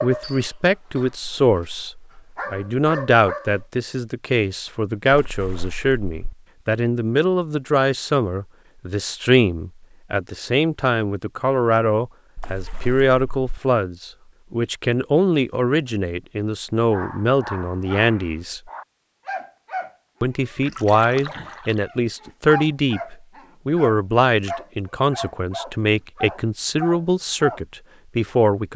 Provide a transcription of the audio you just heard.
With respect to its source, I do not doubt that this is the case, for the Gauchos assured me that in the middle of the dry summer this stream, at the same time with the Colorado, has periodical floods, which can only originate in the snow melting on the Andes. 20 feet wide and at least 30 deep, we were obliged in consequence to make a considerable circuit before we